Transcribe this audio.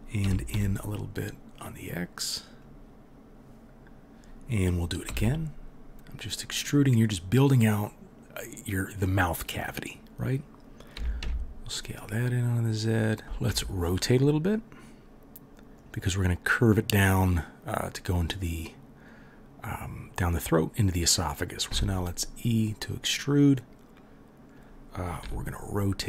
and in a little bit on the X. And we'll do it again. I'm just extruding. You're just building out the mouth cavity, right? We'll scale that in on the Z. Let's rotate a little bit because we're going to curve it down to go into the down the throat into the esophagus. So now let's E to extrude. We're going to rotate